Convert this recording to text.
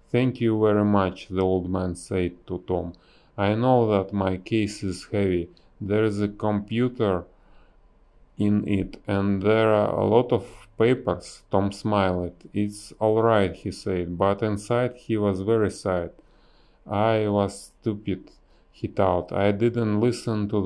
"Thank you very much," the old man said to Tom. "I know that my case is heavy. There is a computer in it, and there are a lot of papers." Tom smiled. "It's all right," he said, but inside he was very sad. "I was stupid," he thought. "I didn't listen to